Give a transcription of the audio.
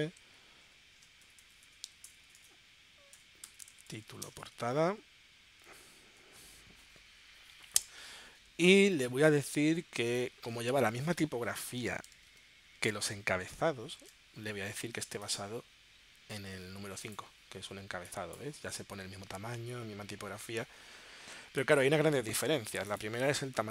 Título, portada. Y le voy a decir que, como lleva la misma tipografía que los encabezados, le voy a decir que esté basado en el número 5, que es un encabezado, ¿ves? Ya se pone el mismo tamaño, misma tipografía. Pero claro, hay unas grandes diferencias. La primera es el tamaño